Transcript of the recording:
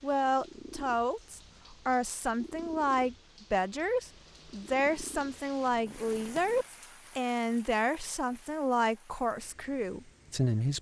Well, toads are something like badgers, they're something like lizards, and they're something like corkscrew. Synonyms.